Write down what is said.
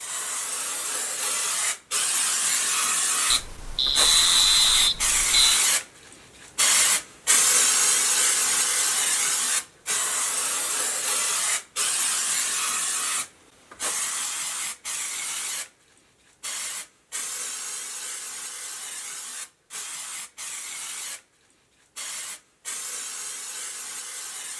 (no speech)